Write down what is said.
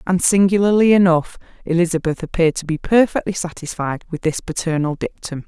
And singularly enough, Elizabeth appeared to be perfectly satisfied with this paternal dictum.